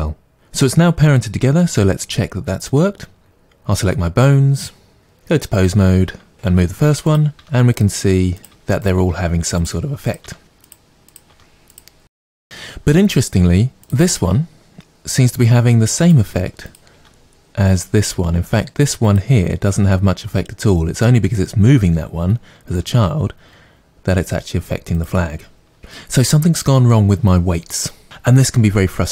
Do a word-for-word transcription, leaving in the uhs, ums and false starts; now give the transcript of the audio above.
So it's now parented together, so let's check that that's worked. I'll select my bones, go to pose mode, and move the first one, and we can see that they're all having some sort of effect. But interestingly, this one seems to be having the same effect as this one. In fact, this one here doesn't have much effect at all. It's only because it's moving that one as a child that it's actually affecting the flag. So something's gone wrong with my weights, and this can be very frustrating.